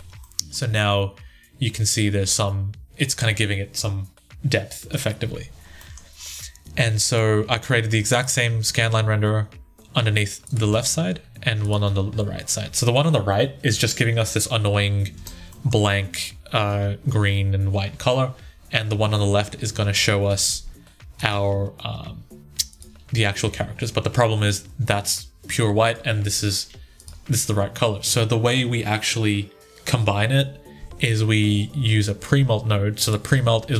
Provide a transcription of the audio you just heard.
So now you can see there's it's kind of giving it some depth effectively. And so I created the exact same scanline renderer underneath the left side and one on the right side. So the one on the right is just giving us this annoying blank green and white color, and the one on the left is going to show us our the actual characters. But the problem is that's pure white and this is the right color. So the way we actually combine it is we use a pre-melt node. So the pre-melt is